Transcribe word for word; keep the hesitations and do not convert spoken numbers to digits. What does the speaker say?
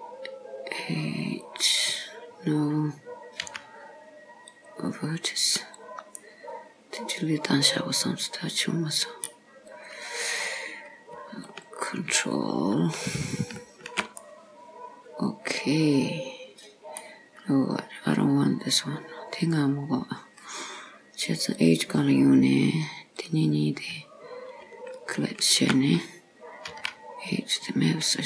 eight, no, vertex. Delete some statue. Control. Okay. No, I don't want this one. I think I'm going just an H color unit. Then you need a collection. H the maps.